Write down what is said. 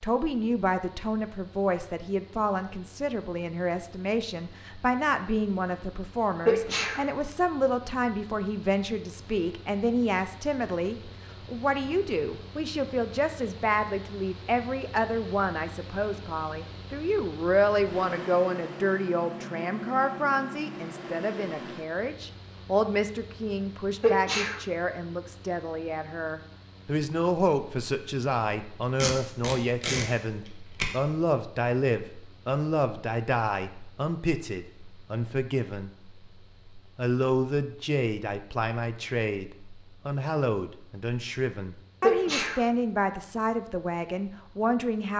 Toby knew by the tone of her voice that he had fallen considerably in her estimation by not being one of the performers, and it was some little time before he ventured to speak, and then he asked timidly, "What do you do?" "We shall feel just as badly to leave every other one, I suppose, Polly." "Do you really want to go in a dirty old tram car, Phronsie, instead of in a carriage?" Old Mr. King pushed back his chair and looked steadily at her. "There is no hope for such as I, on earth nor yet in heaven. Unloved I live, unloved I die, unpitied, unforgiven. A loathed jade I ply my trade, unhallowed and unshriven." He was standing by the side of the wagon, wondering how